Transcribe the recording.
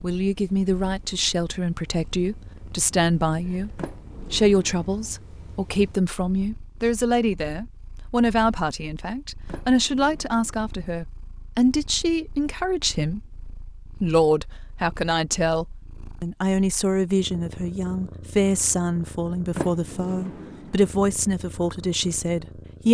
Will you give me the right to shelter and protect you, to stand by you, share your troubles, or keep them from you? There's a lady there, one of our party in fact, and I should like to ask after her. And did she encourage him? Lord, how can I tell? And I only saw a vision of her young, fair son falling before the foe, but her voice never faltered as she said,